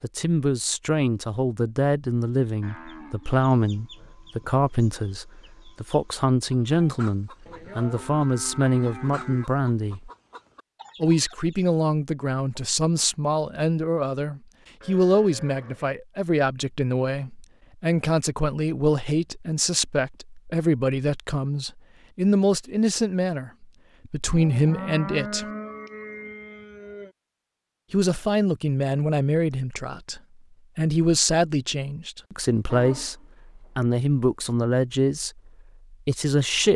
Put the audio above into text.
The timbers strain to hold the dead and the living, the ploughmen, the carpenters, the fox-hunting gentlemen, and the farmers smelling of mutton brandy. Always creeping along the ground to some small end or other, he will always magnify every object in the way, and consequently will hate and suspect everybody that comes, in the most innocent manner, between him and it. He was a fine-looking man when I married him, Trot, and he was sadly changed. Books in place, and the hymn books on the ledges. It is a ship